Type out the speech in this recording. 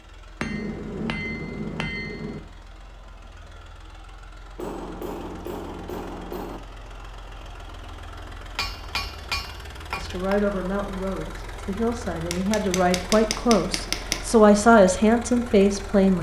To ride over mountain roads, the hillside, and he had to ride quite close, so I saw his handsome face plainly.